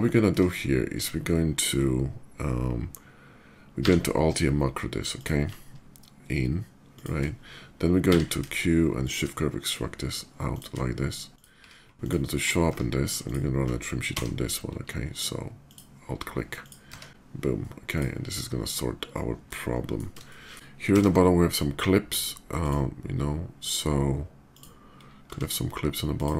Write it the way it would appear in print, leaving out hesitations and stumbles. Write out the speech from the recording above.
What we're going to do here is we're going to Alt and macro this, okay? In, right? Then we're going to Q and Shift Curve extract this out like this. We're going to show up in this, and we're going to run a trim sheet on this one, okay? So Alt click, boom, okay? And this is going to sort our problem. Here in the bottom we have some clips, you know, so could have some clips on the bottom.